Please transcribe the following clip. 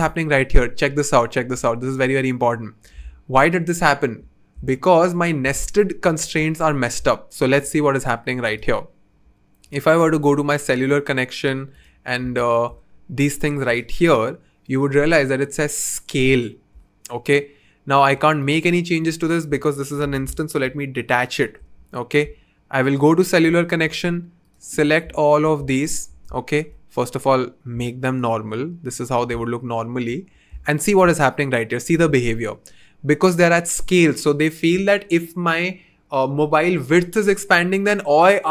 happening right here. Check this out. Check this out. This is very, very important. Why did this happen? Because my nested constraints are messed up. So let's see what is happening right here. If I were to go to my cellular connection and these things right here, you would realize that it says scale. Okay. Now I can't make any changes to this because this is an instance. So let me detach it. Okay. I will go to cellular connection, select all of these. Okay. First of all, make them normal. This is how they would look normally, and see what is happening right here. See the behavior, because they're at scale. So they feel that if my mobile width is expanding, then